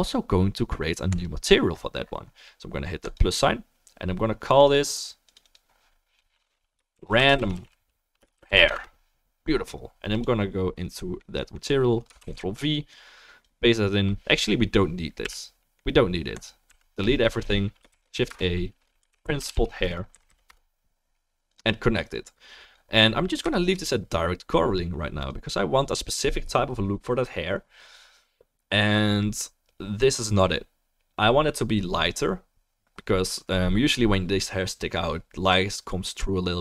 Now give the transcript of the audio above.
also going to create a new material for that one. So I'm going to hit the plus sign, and I'm going to call this random hair. Beautiful. And I'm going to go into that material, Control V, paste that in. Actually, we don't need this. We don't need it. Delete everything, Shift A, principled hair, and connect it. And I'm just going to leave this at direct coloring right now because I want a specific type of a look for that hair. And this is not it. I want it to be lighter because usually when these hairs stick out, light comes through a little